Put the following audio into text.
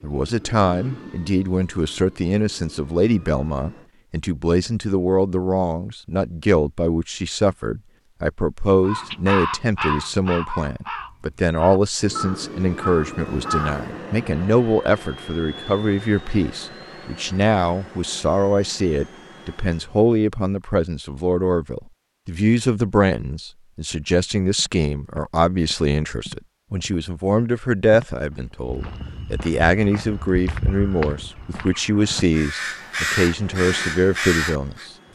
There was a time, indeed, when to assert the innocence of Lady Belmont, and to blazon to the world the wrongs, not guilt, by which she suffered, I proposed, nay attempted, a similar plan. But then all assistance and encouragement was denied. Make a noble effort for the recovery of your peace, which now, with sorrow I see it, depends wholly upon the presence of Lord Orville. The views of the Brantons, in suggesting this scheme, are obviously interested. When she was informed of her death, I have been told, that the agonies of grief and remorse with which she was seized occasioned her a severe fit of illness.